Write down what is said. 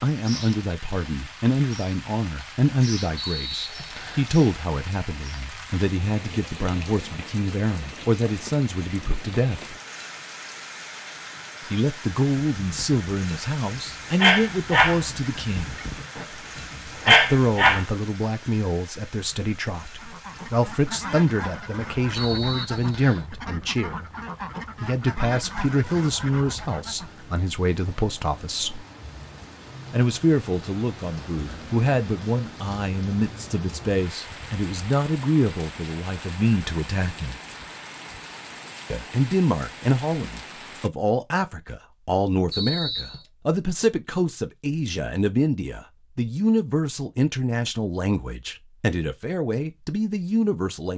I am under thy pardon, and under thine honor, and under thy grace. He told how it happened to him, and that he had to give the brown horse to the king of Aram, or that his sons were to be put to death. He left the gold and silver in his house, and he went with the horse to the king. Up the road went the little black mules at their steady trot, while Fritz thundered at them occasional words of endearment and cheer. He had to pass Peter Hildesmuller's house on his way to the post office. And it was fearful to look on Brute, who had but one eye in the midst of his face, and it was not agreeable for the life of me to attack him. And Denmark and Holland, of all Africa, all North America, of the Pacific coasts of Asia and of India, the universal international language, and in a fair way to be the universal language